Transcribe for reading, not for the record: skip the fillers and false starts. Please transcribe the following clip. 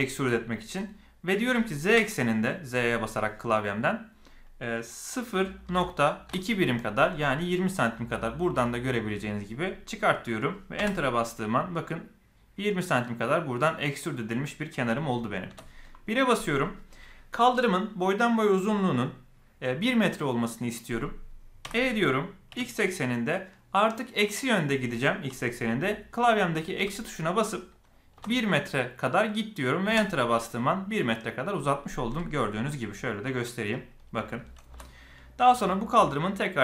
extrude etmek için. Ve diyorum ki z ekseninde, z'ye basarak klavyemden 0.2 birim kadar, yani 20 santim kadar, buradan da görebileceğiniz gibi çıkart diyorum. Ve enter'a bastığım an bakın 20 santim kadar buradan extrude edilmiş bir kenarım oldu benim. 1'e basıyorum. Kaldırımın boydan boya uzunluğunun 1 metre olmasını istiyorum. Diyorum. X ekseninde artık eksi yönde gideceğim. X ekseninde klavyemdeki eksi tuşuna basıp 1 metre kadar git diyorum ve enter'a bastığım an 1 metre kadar uzatmış oldum. Gördüğünüz gibi şöyle de göstereyim. Bakın. Daha sonra bu kaldırımın tekrar